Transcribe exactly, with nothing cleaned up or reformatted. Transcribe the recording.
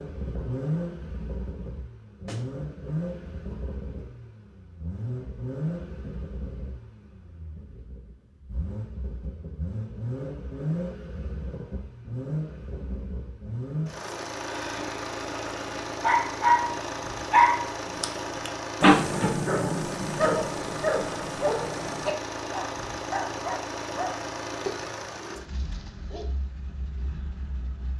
(no speech)